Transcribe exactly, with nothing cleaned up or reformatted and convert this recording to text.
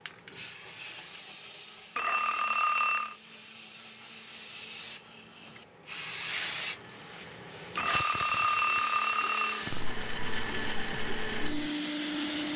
(no speech)